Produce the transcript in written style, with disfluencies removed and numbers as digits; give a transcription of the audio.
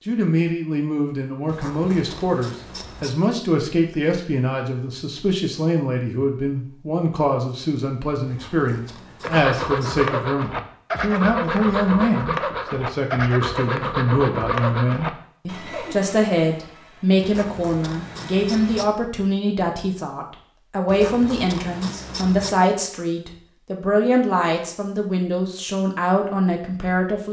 Jude immediately moved into more commodious quarters, as much to escape the espionage of the suspicious landlady who had been one cause of Sue's unpleasant experience, as for the sake of room. "She went out with her young man," said a second-year student who knew about young men. Just ahead, making a corner, gave him the opportunity that he sought. Away from the entrance, on the side street, the brilliant lights from the windows shone out on a comparatively